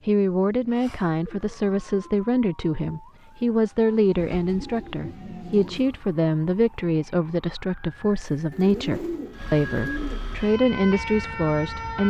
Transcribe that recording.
He rewarded mankind for the services they rendered to him. He was their leader and instructor. He achieved for them the victories over the destructive forces of nature. Labor, trade and industries flourished, and